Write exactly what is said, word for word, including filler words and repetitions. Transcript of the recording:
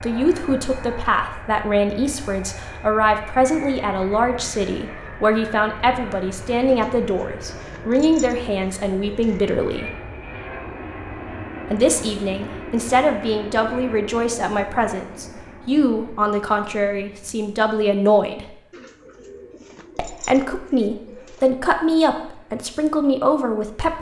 The youth who took the path that ran eastwards arrived presently at a large city, where he found everybody standing at the doors, wringing their hands and weeping bitterly. And this evening, instead of being doubly rejoiced at my presence, you, on the contrary, seem doubly annoyed. And cook me, then cut me up, and sprinkle me over with pepper.